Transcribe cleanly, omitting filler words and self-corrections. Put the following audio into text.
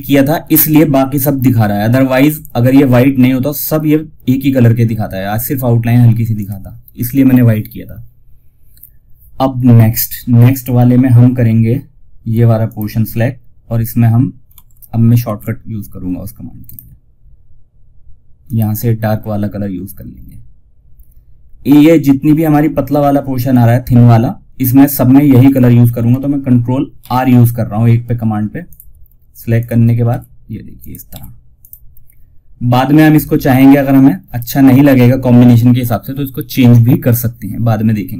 किया था इसलिए बाकी सब दिखा रहा है, अदरवाइज अगर ये व्हाइट नहीं होता सब ये एक ही कलर के दिखाता है, आज सिर्फ आउटलाइन हल्की सी दिखाता, इसलिए मैंने व्हाइट किया था। अब नेक्स्ट वाले में हम करेंगे ये वाला पोर्शन सेलेक्ट और इसमें अब मैं शॉर्टकट यूज करूंगा उस कमांड के लिए, यहां से डार्क वाला कलर यूज कर लेंगे। ये जितनी भी हमारी पतला वाला पोर्शन आ रहा है, थिन वाला, इसमें सब में यही कलर यूज करूंगा, तो मैं कंट्रोल R यूज कर रहा हूं एक पे कमांड पे। सिलेक्ट करने के बाद ये देखिए इस तरह। बाद में हम इसको चाहेंगे, अगर हमें अच्छा नहीं लगेगा कॉम्बिनेशन के हिसाब से, तो इसको चेंज भी कर सकते हैं, बाद में देखेंगे।